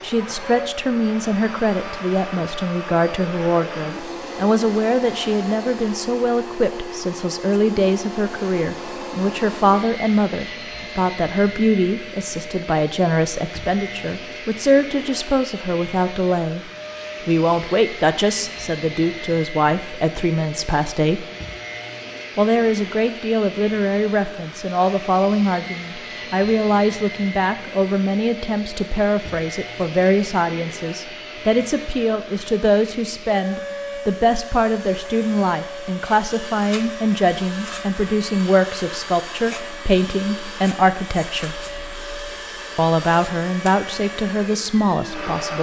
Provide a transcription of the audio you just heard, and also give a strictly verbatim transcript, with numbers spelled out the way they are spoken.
She had stretched her means and her credit to the utmost in regard to her wardrobe, and was aware that she had never been so well equipped since those early days of her career in which her father and mother thought that her beauty, assisted by a generous expenditure, would serve to dispose of her without delay. "We won't wait, Duchess," said the Duke to his wife at three minutes past eight. While there is a great deal of literary reference in all the following argument, I realize, looking back over many attempts to paraphrase it for various audiences, that its appeal is to those who spend the best part of their student life in classifying and judging and producing works of sculpture, painting, and architecture. All about her, and vouchsafe to her the smallest possible